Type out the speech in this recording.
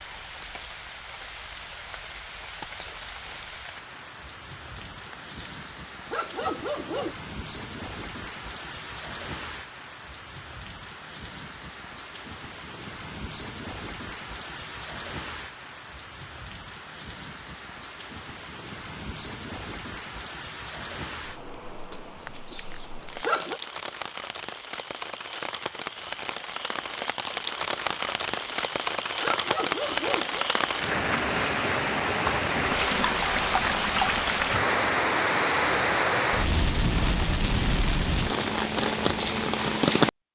(no speech)